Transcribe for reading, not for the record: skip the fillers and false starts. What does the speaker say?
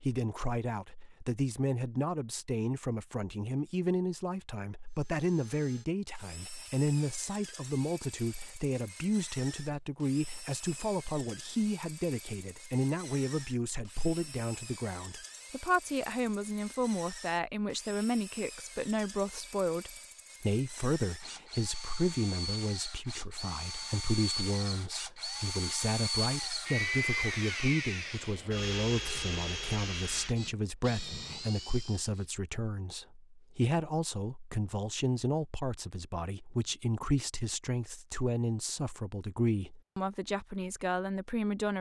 He then cried out that these men had not abstained from affronting him even in his lifetime, but that in the very daytime, and in the sight of the multitude, they had abused him to that degree as to fall upon what he had dedicated, and in that way of abuse had pulled it down to the ground. The party at home was an informal affair in which there were many cooks, but no broth spoiled. Nay, further, his privy member was putrefied and produced worms, and when he sat upright, he had a difficulty of breathing, which was very loathsome on account of the stench of his breath and the quickness of its returns. He had also convulsions in all parts of his body, which increased his strength to an insufferable degree. Of the Japanese girl and the prima donna